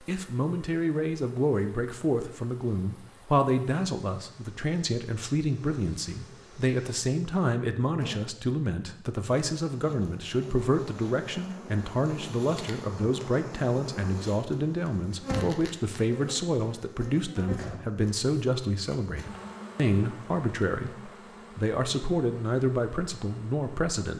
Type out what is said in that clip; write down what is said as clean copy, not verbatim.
if momentary rays of glory break forth from the gloom, while they dazzle us with a transient and fleeting brilliancy, they at the same time admonish us to lament that the vices of government should pervert the direction and tarnish the luster of those bright talents and exalted endowments for which the favored soils that produced them have been so justly celebrated. Plain, arbitrary. They are supported neither by principle nor precedent.